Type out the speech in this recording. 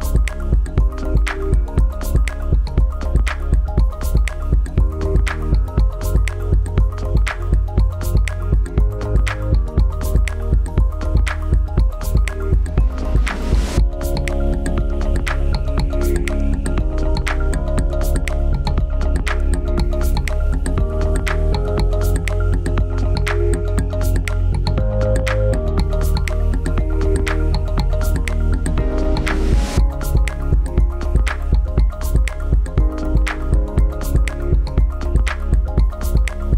(no speech)